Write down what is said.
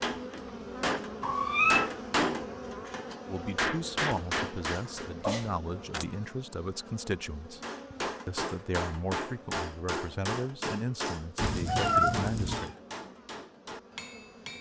will be too small to possess the due knowledge of the interest of its constituents. Thus that they are more frequently the representatives and instruments of the executive magistrate.